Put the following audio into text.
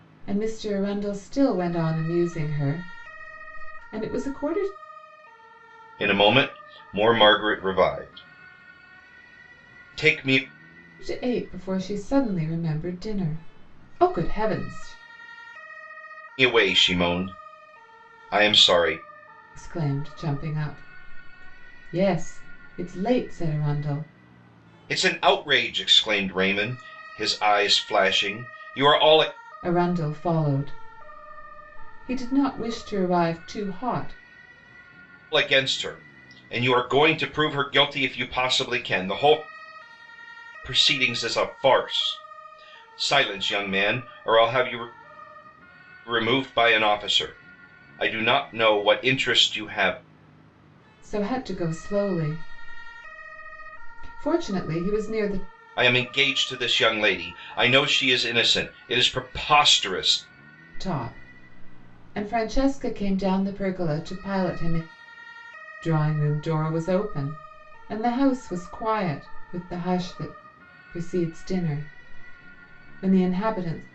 and Mr. Arundel still went on amusing her, and it was a quarter. In a moment more Margaret revived. Take me to 8 before she suddenly remembered dinner. Oh, good heavens! Away, she moaned. I am sorry, exclaimed, jumping up. Yes, it's late, said Arundel. It's an outrage, exclaimed Raymond, his eyes flashing. You are all... Arundel followed. He did not wish to arrive too hot. Against her, and you are going to prove her guilty if you possibly can. The whole proceedings is a farce. Silence, young man, or I'll have you removed by an officer. I do not know what interest you have. So had to go slowly. Fortunately, he was near the... I am engaged to this young lady. I know she is innocent. It is preposterous. Top. And Francesca came down the pergola to pilot him in. The drawing-room door was open, and the house was quiet with the hush that precedes dinner, when the inhabitants